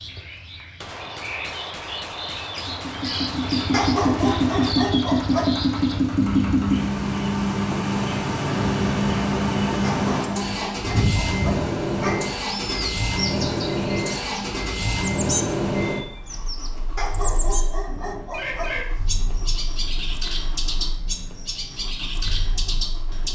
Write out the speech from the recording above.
(no speech)